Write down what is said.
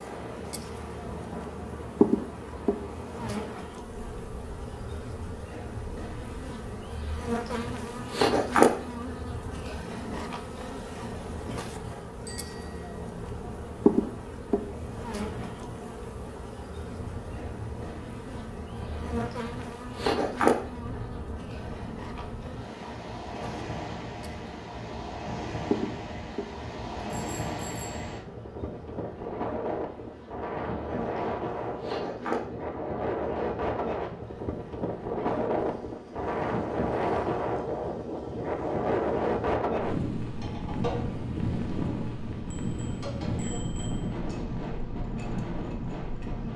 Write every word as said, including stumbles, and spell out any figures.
(no speech)